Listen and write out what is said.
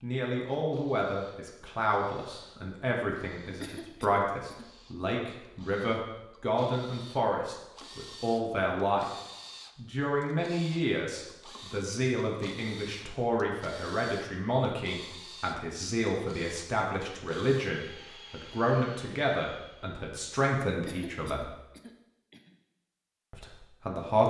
Nearly all the weather is cloudless and everything is at its brightest. Lake, river, garden and forest with all their life. During many years, the zeal of the English Tory for hereditary monarchy and his zeal for the established religion had grown up together and had strengthened each other. Had the heart